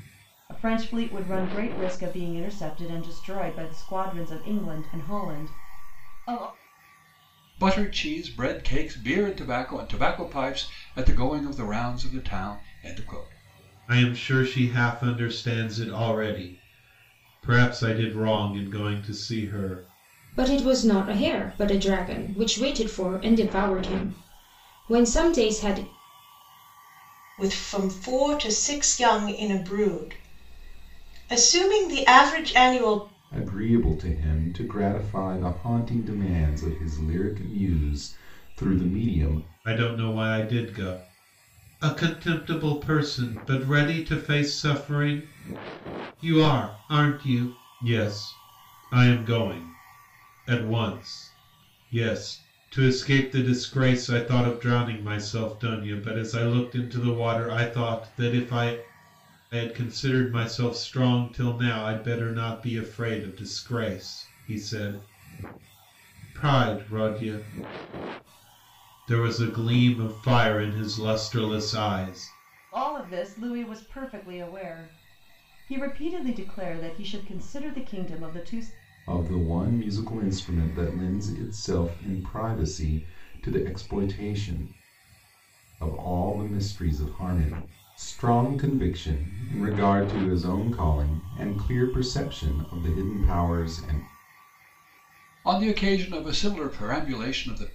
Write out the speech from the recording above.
A French fleet would run great risk of being intercepted and destroyed by the squadrons of England and Holland. Butter, cheese, bread, cakes, beer, and tobacco pipes at the going of the rounds of the town. End of quote. I am sure she half understands it already. Perhaps I did wrong in going to see her. But it was not a hare, but a dragon, which waited for and devoured him. When some days had... with from 4 to 6 young in a brood. Assuming the average annual... agreeable to him to gratify the haunting demands of his lyric muse through the medium... I don't know why I did go. A contemptible person, but ready to face suffering? You are, aren't you? Yes, I am going. At once. Yes, to escape the disgrace I thought of drowning myself, Dunya, but as I looked into the water I thought that if I had considered myself strong till now, I'd better not be afraid of disgrace, he said. Pride, Rodya. There was a gleam of fire in his lustreless eyes. All of this Louis was perfectly aware. He repeatedly declared that he should consider the kingdom of the one musical instrument that lends itself in privacy to the exploitation of all the mysteries of harmony. Strong conviction in regard to his own calling, and clear perception of the hidden powers and... On the occasion of a similar perambulation of the